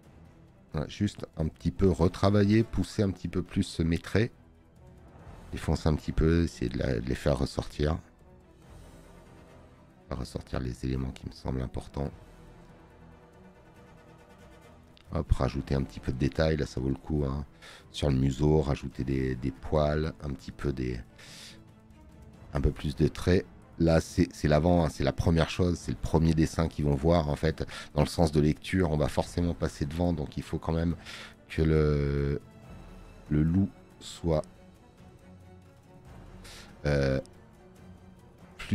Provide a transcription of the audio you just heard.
Voilà, juste un petit peu retravailler, pousser un petit peu plus ce maîtrait. Défoncer un petit peu, essayer de les faire ressortir. Ressortir les éléments qui me semblent importants. Hop, rajouter un petit peu de détails, là ça vaut le coup. Hein. Sur le museau, rajouter des poils, un petit peu un peu plus de traits. Là c'est l'avant, hein, c'est la première chose, c'est le premier dessin qu'ils vont voir. En fait, dans le sens de lecture, on va forcément passer devant, donc il faut quand même que le loup soit...